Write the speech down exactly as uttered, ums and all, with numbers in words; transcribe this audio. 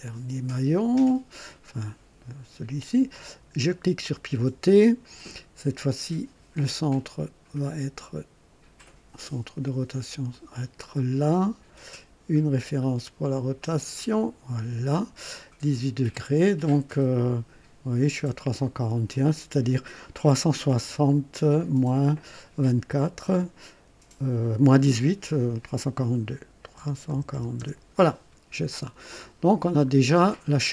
dernier maillon, enfin celui-ci, je clique sur pivoter. Cette fois-ci le centre va être, centre de rotation va être là, une référence pour la rotation, voilà, dix-huit degrés, donc euh, vous voyez je suis à trois cent quarante et un, c'est-à-dire trois cent soixante moins vingt-quatre, euh, moins dix-huit, euh, trois cent quarante-deux, trois cent quarante-deux, voilà, j'ai ça. Donc on a déjà la